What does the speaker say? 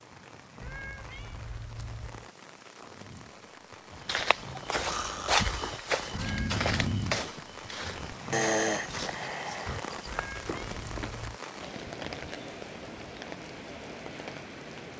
(no speech)